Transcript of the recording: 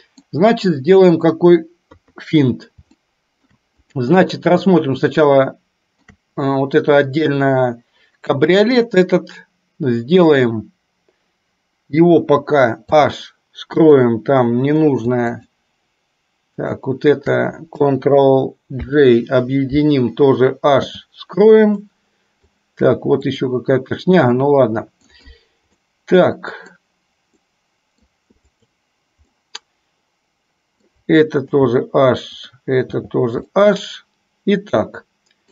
Значит, сделаем какой финт. Значит, рассмотрим сначала вот это отдельное кабриолет. Этот сделаем его пока аж скроем там ненужное. Так, вот это Ctrl-J объединим, тоже аж скроем. Так, вот еще какая-то шняга, ну ладно. Так. Это тоже аж, это тоже аж. Итак,